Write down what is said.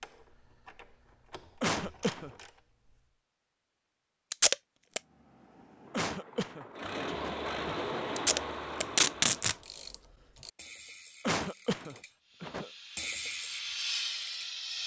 (no speech)